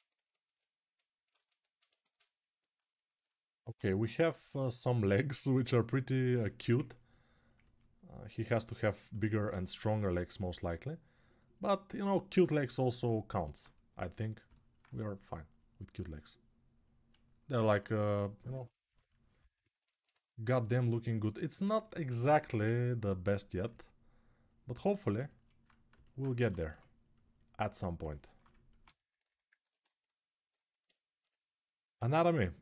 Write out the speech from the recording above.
Okay, we have some legs which are pretty cute. He has to have bigger and stronger legs most likely. But, you know, cute legs also counts. I think we are fine with cute legs. They're like, you know, goddamn looking good. It's not exactly the best yet, but hopefully we'll get there at some point. Anatomy.